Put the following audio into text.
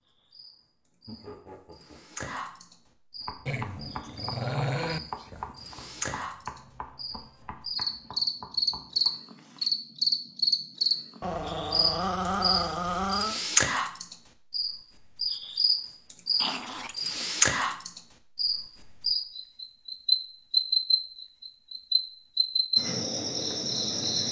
(no speech)